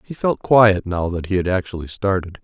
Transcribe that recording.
He felt quiet now that he had actually started.